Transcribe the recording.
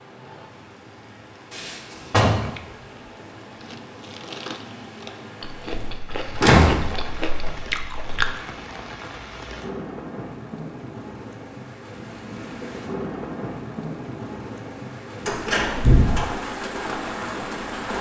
(no speech)